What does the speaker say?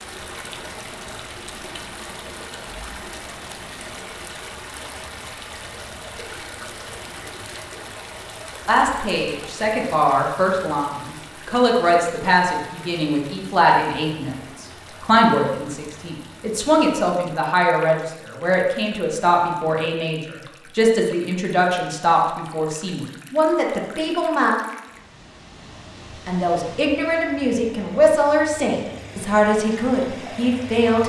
Last page, second bar, first line. Kullak writes the passage beginning with E flat in 8th notes, Kleinburg in 16th. It swung itself into the higher register, where it came to a stop before A major, just as the introduction stopped before C major. One that the feeble minded and those ignorant of music can whistle or sing as hard as he could. He failed